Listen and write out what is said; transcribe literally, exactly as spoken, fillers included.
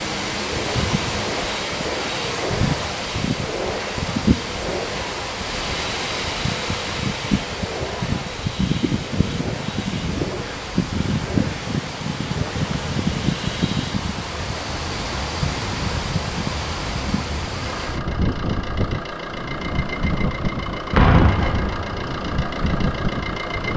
(no speech)